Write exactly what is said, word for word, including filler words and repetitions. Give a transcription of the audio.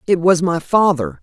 It was my father.